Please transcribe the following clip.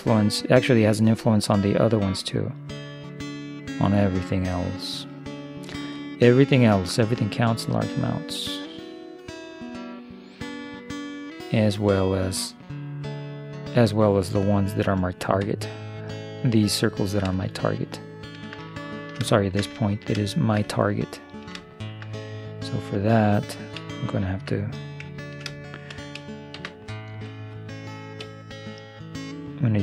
influence, actually has an influence on the other ones too, on everything else. Everything counts in large amounts, as well as the ones that are my target. These circles that are my target. I'm sorry, this point that is my target. So for that, I'm going to have to